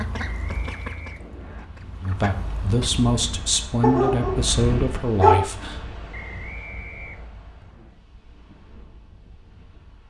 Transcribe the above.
about this most splendid episode of her life.